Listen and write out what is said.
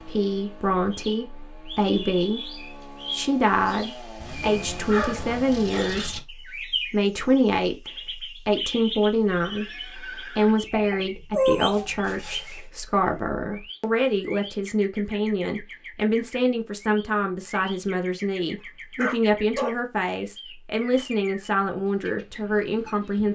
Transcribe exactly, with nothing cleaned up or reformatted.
P. Bronte, A B She died, aged twenty-seven years, May twenty-eighth, eighteen forty-nine, and was buried at the Old Church, Scarborough. Already left his new companion and been standing for some time beside his mother's knee, looking up into her face and listening in silent wonder to her incomprehensible